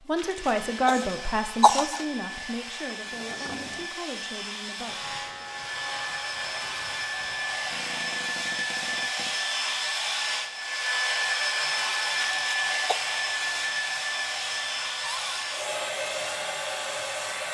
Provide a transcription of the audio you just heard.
Once or twice a guard boat passed them closely enough to make sure that there were only 2 colored children in the boat.